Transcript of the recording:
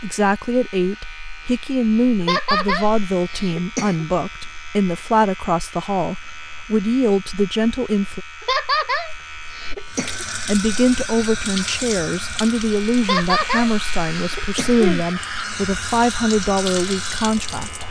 Exactly at 8, Hickey and Mooney of the vaudeville team, unbooked, in the flat across the hall, would yield to the gentle influence and begin to overturn chairs under the illusion that Hammerstein was pursuing them with a $500 a week contract